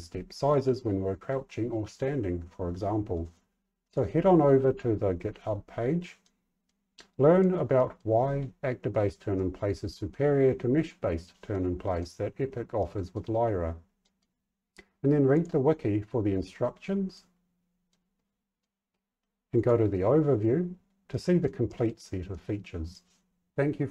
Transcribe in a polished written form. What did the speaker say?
step sizes when we're crouching or standing, for example. So head on over to the GitHub page. Learn about why actor-based turn-in-place is superior to mesh-based turn-in-place that Epic offers with Lyra. And then read the wiki for the instructions. And go to the overview to see the complete set of features. Thank you.